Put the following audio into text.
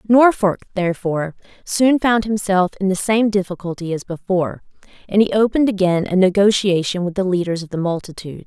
Norfolk, therefore, soon found himself in the same difficulty as before, and he opened again a negotiation with the leaders of the multitude.